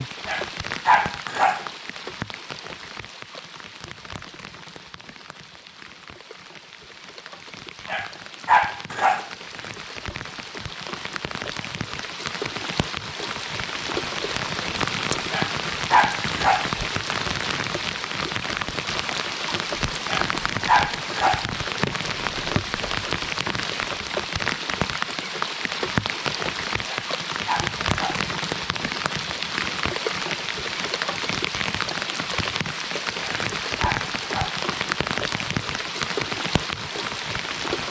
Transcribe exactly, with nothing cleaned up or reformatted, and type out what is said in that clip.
(no speech)